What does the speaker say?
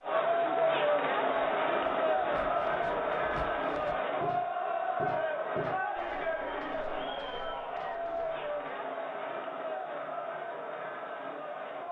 (no speech)